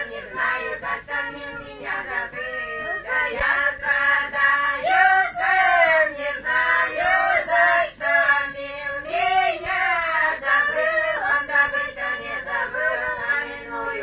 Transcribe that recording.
(no speech)